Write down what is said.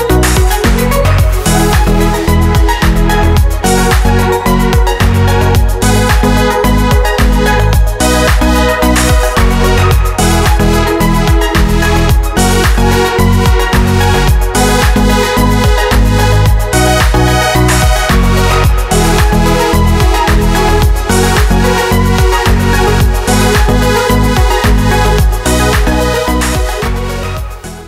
(no speech)